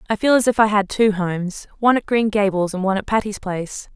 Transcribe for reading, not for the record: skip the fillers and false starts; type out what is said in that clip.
I feel as if I had 2 homes, one at Green Gables and one at Patty's Place.